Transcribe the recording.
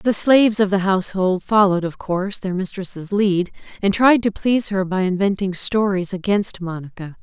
The slaves of the household followed, of course, their mistress's lead and tried to please her by inventing stories against Monica.